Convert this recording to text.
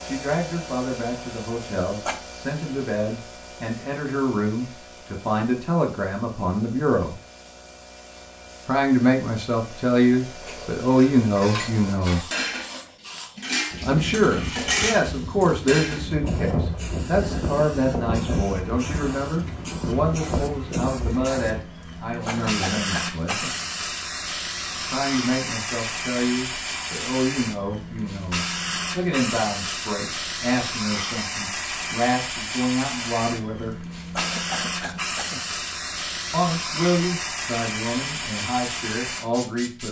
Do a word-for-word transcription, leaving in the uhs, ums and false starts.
She dragged her father back to the hotel, sent him to bed, and entered her room to find a telegram upon the bureau. Trying to make myself tell you, but oh, you know, you know. I'm sure. Yes, of course, there's his suitcase. That's the car of that nice boy, don't you remember? The one that pulled us out of the mud at, I don't remember the name of the place. Trying to make myself tell you, but oh, you know, you know. Look at him bowing straight, asking her something. Rash is going out in the lobby with her. Honest, will you? Cried the woman in high spirits, all grief put